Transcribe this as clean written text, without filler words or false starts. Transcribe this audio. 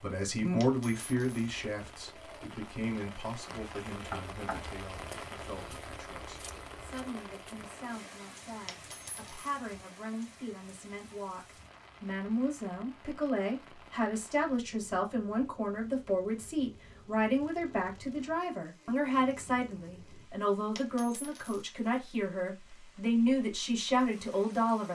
But as he mortally feared these shafts, it became impossible for him to remember Teod and felt to trust. Suddenly there came a sound from outside, a pattering of running feet on the cement walk. Mademoiselle Picolet had established herself in one corner of the forward seat, riding with her back to the driver, hung her hat excitedly, and although the girls in the coach could not hear her, they knew that she shouted to old Dolliver